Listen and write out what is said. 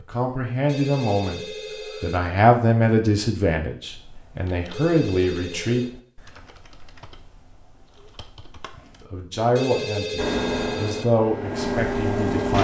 comprehend in a moment that I have them at a disadvantage, and they hurriedly retreat. Of gyro antics, as though expecting me to find